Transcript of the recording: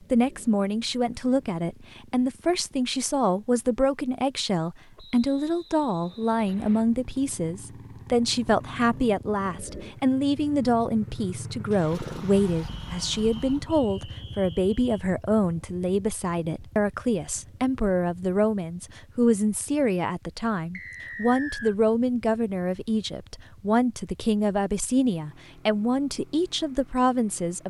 The next morning she went to look at it, and the first thing she saw was the broken eggshell and a little doll lying among the pieces. Then she felt happy at last, and leaving the doll in peace to grow, waited, as she had been told, for a baby of her own to lay beside it. Heraclius, emperor of the Romans, who was in Syria at the time, one to the Roman governor of Egypt, one to the king of Abyssinia, and one to each of the provinces of